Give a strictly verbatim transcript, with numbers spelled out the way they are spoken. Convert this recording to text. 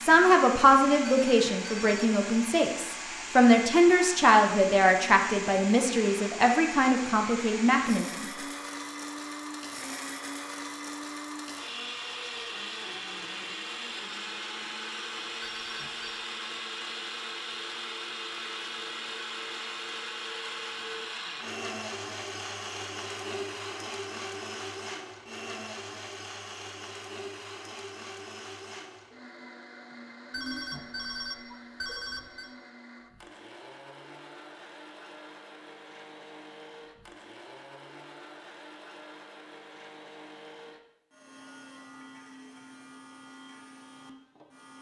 Some have a positive vocation for breaking open safes. From their tenderest childhood, they are attracted by the mysteries of every kind of complicated mechanism.